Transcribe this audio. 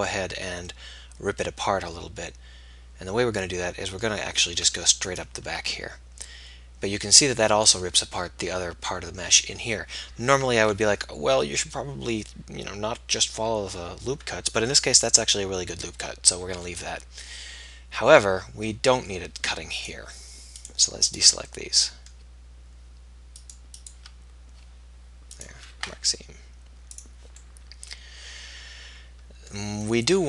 ahead and rip it apart a little bit. And the way we're going to do that is we're going to actually just go straight up the back here. But you can see that that also rips apart the other part of the mesh in here. Normally I would be like, well, you should probably, not just follow the loop cuts, but in this case that's actually a really good loop cut, so we're going to leave that. However, we don't need it cutting here. So let's deselect these. There, mark seam. We do